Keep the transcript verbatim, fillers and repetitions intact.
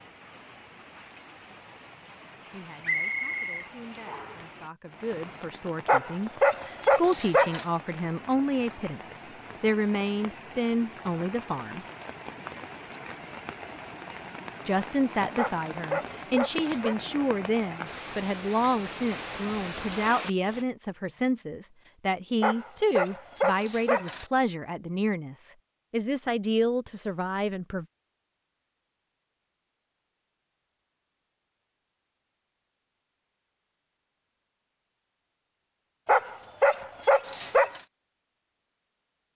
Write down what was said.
He had no capital to invest in stock of goods for storekeeping. School teaching offered him only a pittance. There remained, then, only the farm. Justin sat beside her, and she had been sure then, but had long since grown to doubt the evidence of her senses, that he, too, vibrated with pleasure at the nearness. Is this ideal to survive and provide?